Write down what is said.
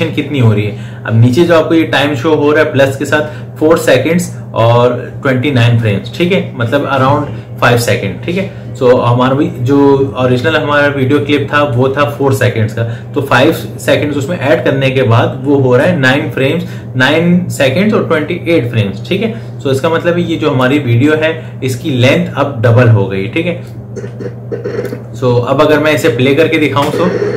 कितनी हो रही है। अब नीचे जो आपको ये टाइम शो हो रहा है प्लस के साथ 4 सेकेंड्स और 29 फ्रेम्स, ठीक है, मतलब अराउंड 5 सेकेंड, ठीक है। सो हमारा भी जो ओरिजिनल हमारा वीडियो क्लिप था वो था 4 सेकेंड्स का, तो 5 सेकेंड्स उसमें ऐड करने के बाद वो हो रहा है 9 सेकेंड्स और 28 फ्रेम्स, ठीक है। सो इसका मतलब ये जो हमारी वीडियो है इसकी लेंथ अब डबल हो गई, ठीक है। सो अब अगर मैं इसे प्ले करके दिखाऊं तो